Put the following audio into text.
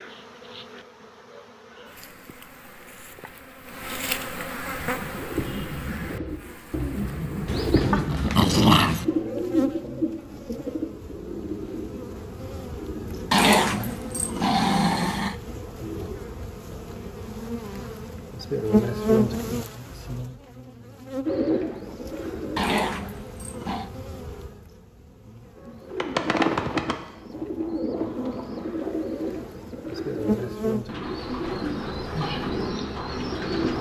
(no speech)